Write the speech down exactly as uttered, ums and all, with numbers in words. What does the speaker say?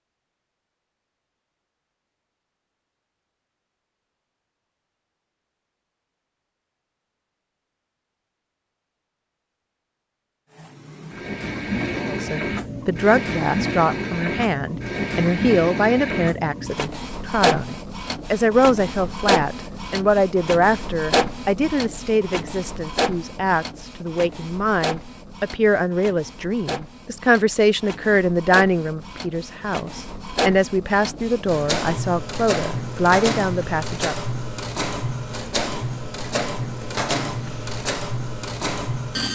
The drug glass dropped from her hand, and her heel, by an apparent accident, trod on it. As I rose I fell flat, and what I did thereafter, I did in a state of existence whose acts, to the waking mind, appear unreal as dream. This conversation occurred in the dining room of Peter's house, and as we passed through the door, I saw Clodagh gliding down the passage up.